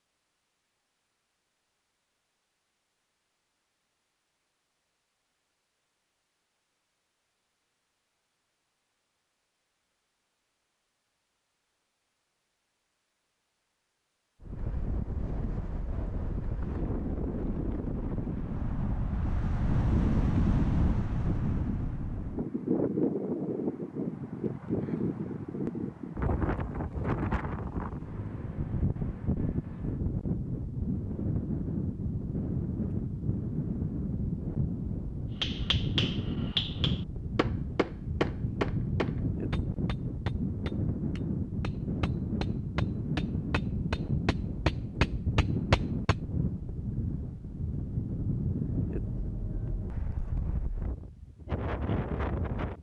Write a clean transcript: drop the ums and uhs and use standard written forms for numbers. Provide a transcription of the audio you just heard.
(no speech)